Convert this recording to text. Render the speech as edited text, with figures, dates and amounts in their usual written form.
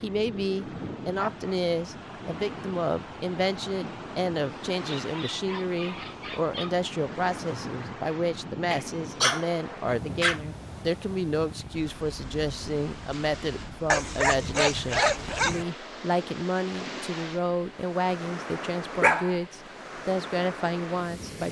He may be, and often is, a victim of invention and of changes in machinery or industrial processes by which the masses of men are the gainer. There can be no excuse for suggesting a method from imagination. We liken money to the road and wagons that transport goods, thus gratifying wants by